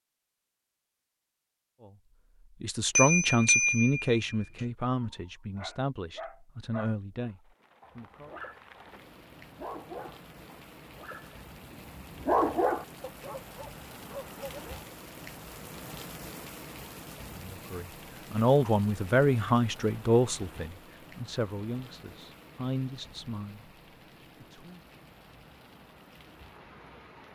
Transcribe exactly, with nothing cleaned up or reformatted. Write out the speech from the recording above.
It's the strong chance of communication with Cape Armitage being established at an early day. An old one with a very high straight dorsal fin and several youngsters. Kindest smile.